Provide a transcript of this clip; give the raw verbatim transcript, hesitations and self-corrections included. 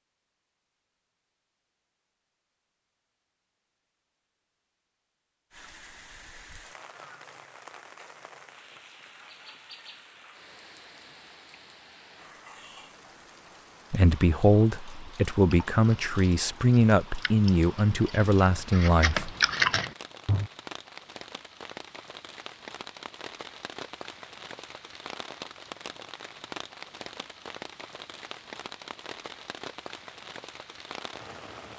And behold, it will become a tree springing up in you unto everlasting life.